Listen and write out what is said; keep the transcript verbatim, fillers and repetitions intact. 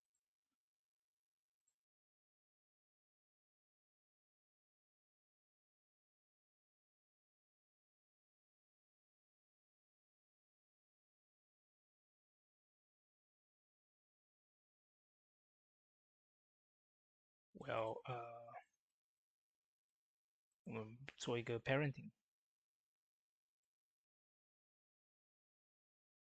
well， 呃，我们做一个 parenting。